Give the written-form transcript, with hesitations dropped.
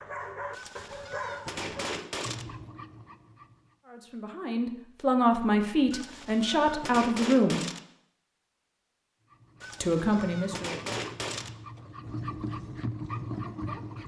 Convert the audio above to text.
Guards from behind flung off my feet and shot out of the room to accompany Mr.